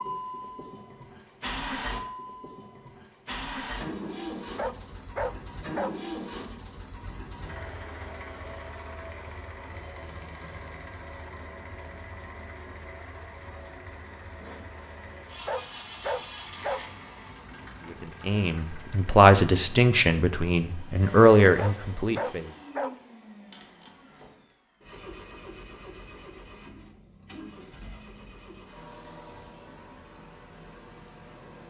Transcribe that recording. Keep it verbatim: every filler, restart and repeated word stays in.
Aim implies a distinction between an earlier incomplete phase.